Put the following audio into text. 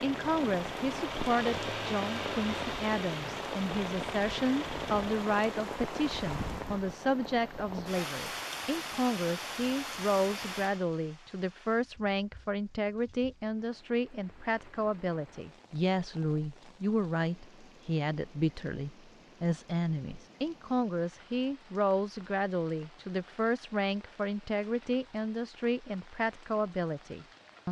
In Congress, he supported John Quincy Adams in his assertion of the right of petition on the subject of slavery. In Congress, he rose gradually to the first rank for integrity, industry, and practical ability. "Yes, Louis, you were right," he added bitterly, as enemies. In Congress, he rose gradually to the first rank for integrity, industry, and practical ability.